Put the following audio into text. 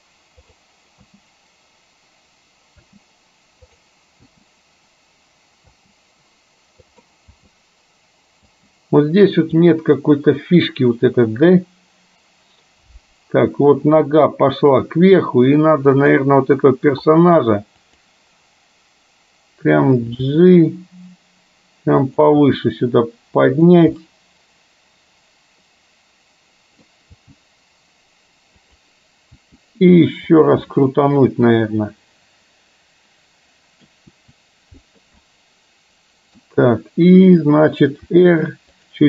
Вот здесь вот нет какой-то фишки вот этот, да? Так, вот нога пошла кверху, и надо, наверное, вот этого персонажа прям прям повыше сюда поднять. И еще раз крутануть, наверное. Так, и значит R